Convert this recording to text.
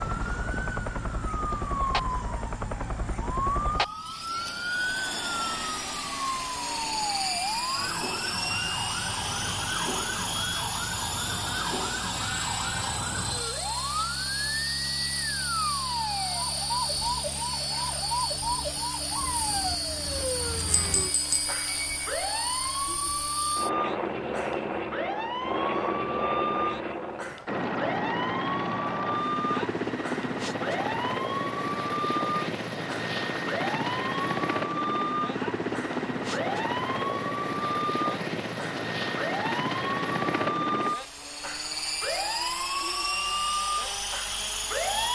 (no speech)